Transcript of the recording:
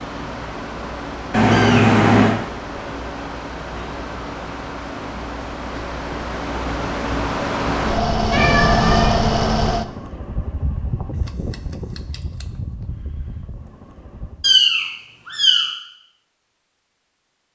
(no speech)